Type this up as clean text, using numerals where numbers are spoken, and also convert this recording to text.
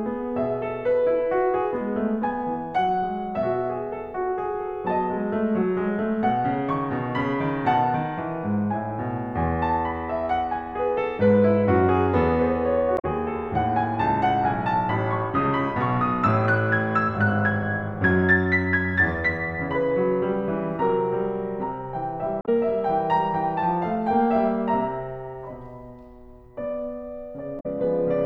(no speech)